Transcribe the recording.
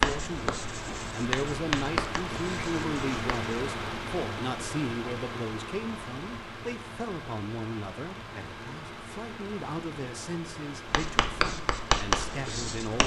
and there was a nice confusion among these robbers, for, not seeing where the blows came from, they fell upon one another, and, frightened out of their senses, they took flight and scattered in all